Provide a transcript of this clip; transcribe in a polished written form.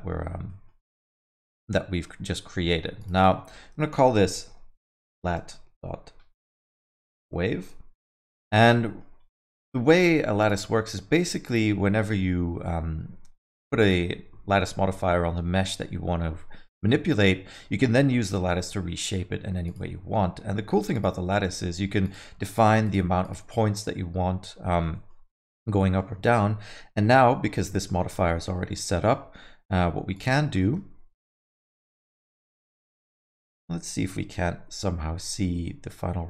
we've just created. Now I'm going to call this lat.wave, and the way a lattice works is basically whenever you put a lattice modifier on the mesh that you want to manipulate, you can then use the lattice to reshape it in any way you want. And the cool thing about the lattice is you can define the amount of points that you want going up or down. And now, because this modifier is already set up, what we can do, let's see if we can't somehow see the final